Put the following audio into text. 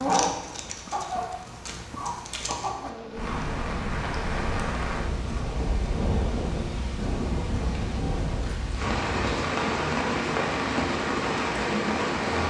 (no speech)